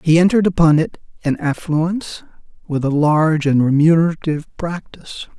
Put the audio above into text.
He entered upon it in affluence with a large and remunerative practice.